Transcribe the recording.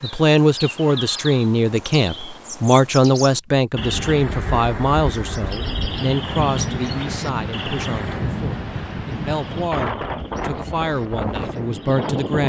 The plan was to ford the stream near the camp, march on the west bank of the stream for 5 miles or so, then cross to the east side and push on to the fort. In Belvoir it took fire one night and was burnt to the ground.